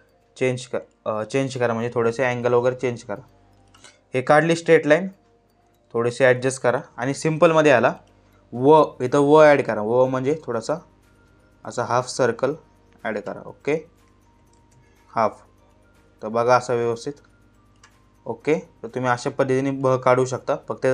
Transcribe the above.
Change करा म्हणजे थोडेसे अँगल वगैरे चेंज करा. हे काढली स्ट्रेट लाईन, थोडेसे ॲडजस्ट करा आणि सिम्पलमध्ये आला व इथं व ॲड करा. व म्हणजे थोडासा असा हाफ सर्कल ॲड करा. Okay, half. तर बघा असा व्यवस्थित. ओके, तर तुम्ही अशा पद्धतीने ब काढू शकता. फक्त